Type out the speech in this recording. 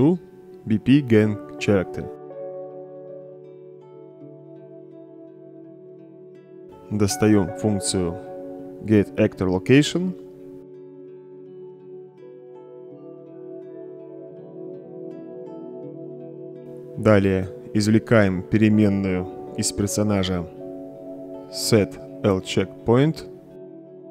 BP Gang character. Достаем функцию getActorLocation. Далее извлекаем переменную из персонажа setLCheckPoint.